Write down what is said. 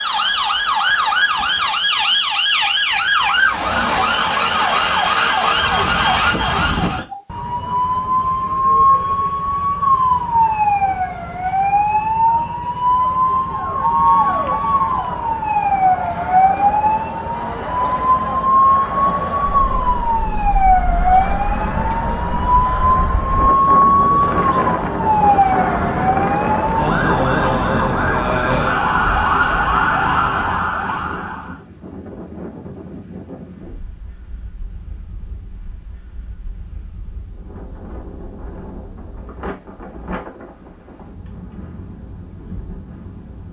(no speech)